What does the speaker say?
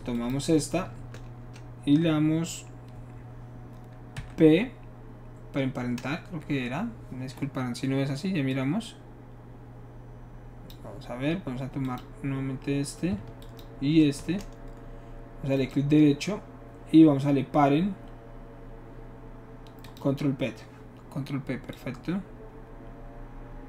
Tomamos esta y le damos P para emparentar, creo que era. Me disculparán si no es así, ya miramos. Vamos a ver, vamos a tomar nuevamente este y este. Vamos a darle clic derecho y vamos a darle paren. Control P, perfecto.